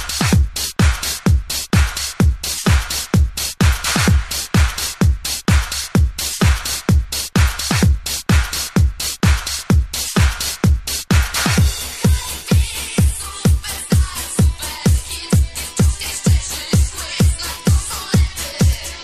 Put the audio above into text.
(no speech)